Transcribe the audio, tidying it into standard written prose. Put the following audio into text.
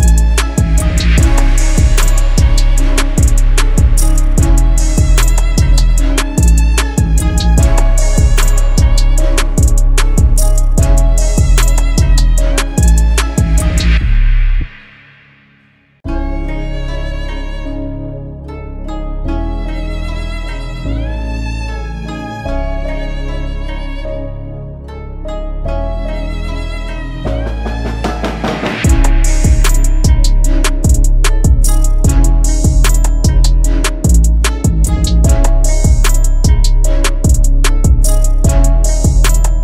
(no speech)